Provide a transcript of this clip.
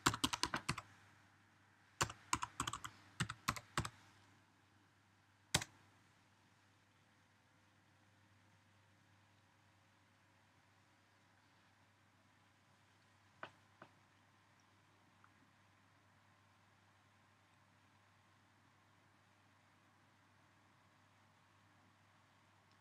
(no speech)